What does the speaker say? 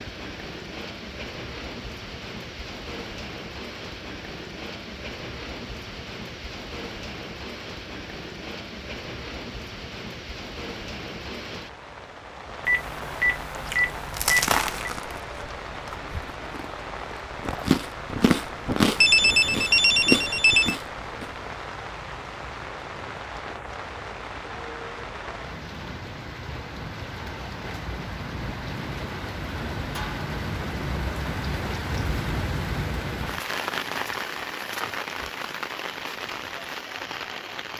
(no speech)